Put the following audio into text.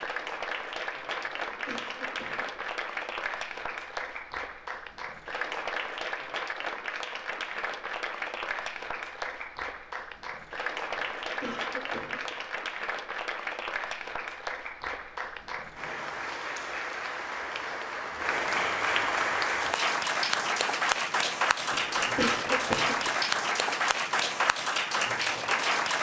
(no speech)